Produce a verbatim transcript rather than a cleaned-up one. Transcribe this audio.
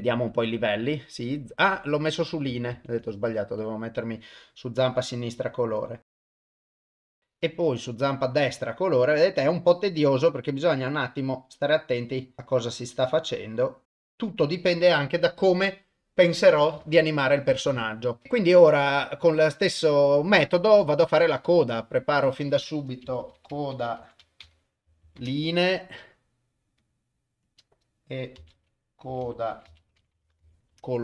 Vediamo un po' i livelli. Sì. Ah, l'ho messo su linee. Ho detto ho sbagliato, dovevo mettermi su zampa sinistra colore. E poi su zampa destra colore. Vedete, è un po' tedioso perché bisogna un attimo stare attenti a cosa si sta facendo. Tutto dipende anche da come penserò di animare il personaggio. Quindi ora con lo stesso metodo vado a fare la coda. Preparo fin da subito coda linee e coda